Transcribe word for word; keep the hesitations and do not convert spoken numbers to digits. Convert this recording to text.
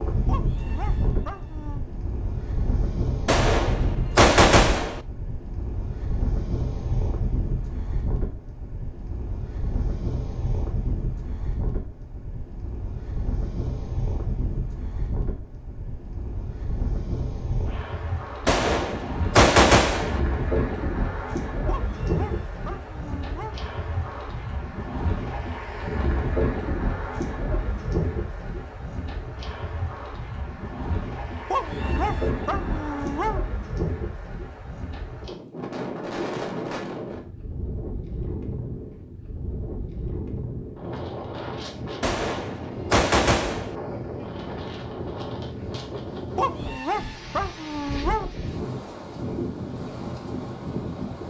(no speech)